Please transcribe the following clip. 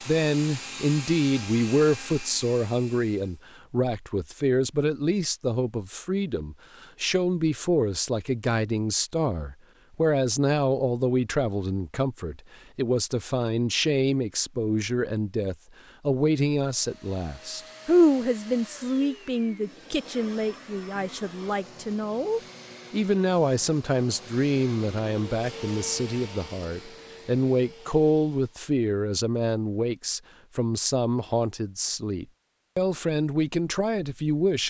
Then, indeed, we were footsore, hungry, and racked with fears, but at least the hope of freedom shone before us like a guiding star, whereas now, although we traveled in comfort, it was to find shame, exposure, and death awaiting us at last. Who has been sweeping the kitchen lately, I should like to know? Even now I sometimes dream that I am back in the city of the heart, and wake cold with fear as a man wakes from some haunted sleep. Well, friend, we can try it if you wish.